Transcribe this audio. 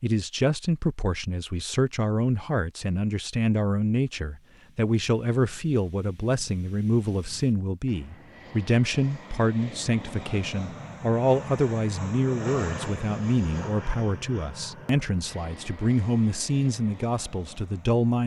It is just in proportion as we search our own hearts and understand our own nature that we shall ever feel what a blessing the removal of sin will be. Redemption, pardon, sanctification are all otherwise mere words without meaning or power to us. Entrance slides to bring home the scenes in the Gospels to the dull mind